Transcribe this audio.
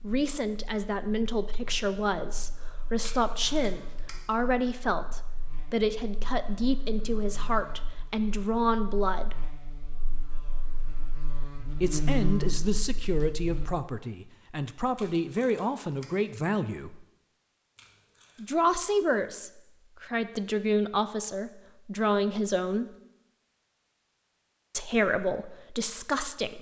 Recent as that mental picture was, Rostopchín already felt that it had cut deep into his heart and drawn blood. Its end is the security of property, and property very often of great value. "Draw sabers!" cried the dragoon officer, drawing his own. "Terrible! Disgusting!"